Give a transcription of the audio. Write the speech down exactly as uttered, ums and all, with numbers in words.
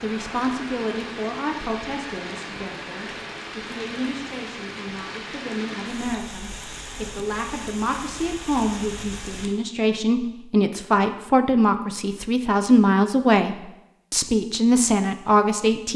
The responsibility for our protest is, therefore, with the administration and not with the women of America. If the lack of democracy at home weakens the administration in its fight for democracy three thousand miles away. Speech in the Senate, August eighteenth.